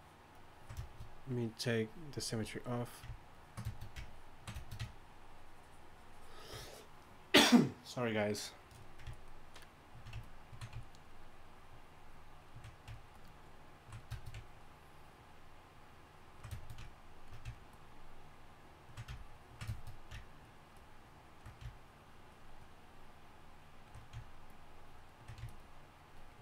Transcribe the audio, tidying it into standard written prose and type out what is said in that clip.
Let me take the symmetry off. Sorry guys.